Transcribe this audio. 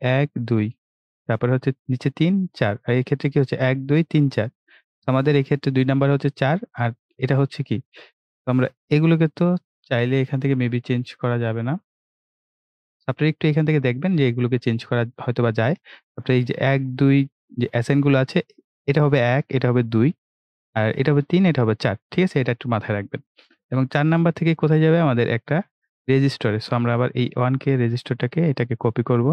১, ২ তারপরে হচ্ছে নিচে ৩, ৪ আর এই ক্ষেত্রে কি হচ্ছে ১, ২, ৩, ৪ আমাদের এই ক্ষেত্রে ২ নাম্বার হচ্ছে ৪ আর এটা হচ্ছে কি? তো আমরা এগুলোকে তো চাইলে এখান থেকে মেবি চেঞ্জ করা যাবে না। আপনারা একটু এখান থেকে দেখবেন যে এগুলোকে চেঞ্জ করা হয়তোবা যায়। আপনার এই যে ১, ২ যে অ্যাসাইন গুলো আছে এটা হবে ১, এটা হবে ২ আর এটা হবে ৩, এটা হবে ৪। ঠিক আছে? এটা একটু মাথায় রাখবেন। এবং ৪ নাম্বার থেকে কোথায় যাবে? আমাদের একটা রেজিস্টরে। সো আমরা আবার এই 1 কে রেজিস্টরটাকে এটাকে কপি করব।